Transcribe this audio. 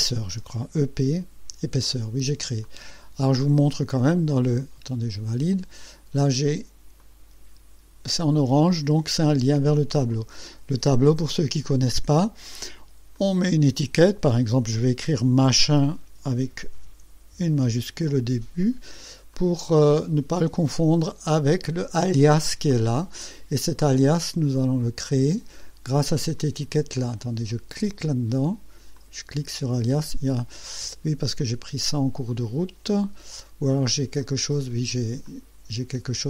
épaisseur, je crois, EP, épaisseur, oui, j'ai créé. Alors, je vous montre quand même dans le... Attendez, je valide. Là, c'est en orange, donc c'est un lien vers le tableau. Le tableau, pour ceux qui ne connaissent pas, on met une étiquette. Par exemple, je vais écrire machin avec une majuscule au début pour ne pas le confondre avec le alias qui est là. Et cet alias, nous allons le créer grâce à cette étiquette-là. Attendez, je clique là-dedans. Je clique sur alias. Oui, parce que j'ai pris ça en cours de route. Ou alors j'ai quelque chose, oui, j'ai quelque chose